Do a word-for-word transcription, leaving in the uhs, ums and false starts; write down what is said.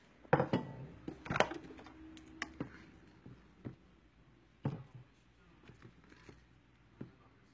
(no speech)